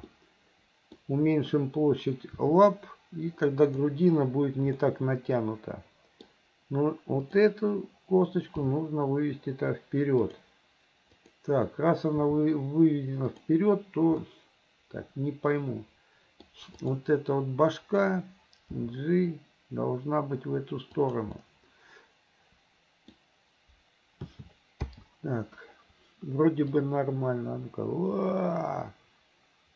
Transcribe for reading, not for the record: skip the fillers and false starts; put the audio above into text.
Уменьшим площадь лап, и тогда грудина будет не так натянута. Но вот эту косточку нужно вывести-то вперед. Так, раз она выведена вперед, то... Так, не пойму. Вот эта вот башка G должна быть в эту сторону. Так, вроде бы нормально. Ну-ка,